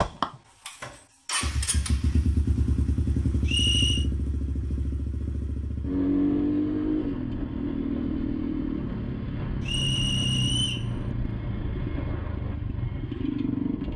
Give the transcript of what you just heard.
(no speech)